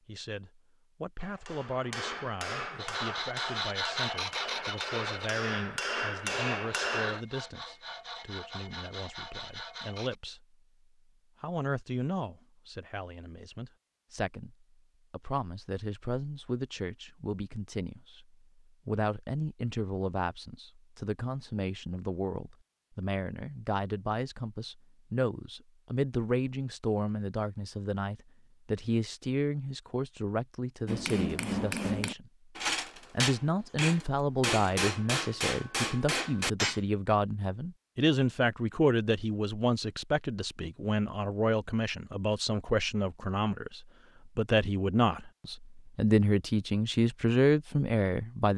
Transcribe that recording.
He said, "What path will a body describe if it be attracted by a center with a force varying as the inverse square of the distance?" To which Newton at once replied, "An ellipse." "How on earth do you know?" said Halley in amazement. Second, a promise that his presence with the Church will be continuous, without any interval of absence, to the consummation of the world. The mariner, guided by his compass, knows, amid the raging storm and the darkness of the night, that he is steering his course directly to the city of his destination. And is not an infallible guide as necessary to conduct you to the city of God in heaven? It is in fact recorded that he was once expected to speak when on a royal commission about some question of chronometers, but that he would not. And in her teaching she is preserved from error by